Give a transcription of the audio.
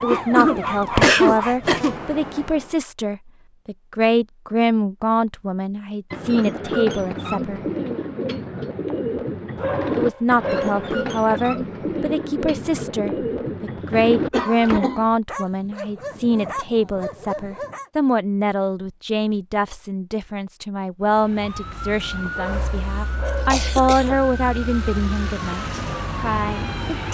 It was not the Pale-face, however, but the keeper's sister, the great, grim, gaunt woman I had seen at table at supper. It was not the Pale-face, however, but the keeper's sister, the great, grim, gaunt woman I had seen at table at supper. Somewhat nettled with Jamie Duff's indifference to my well-meant exertions on his behalf, I followed her without even bidding him good night.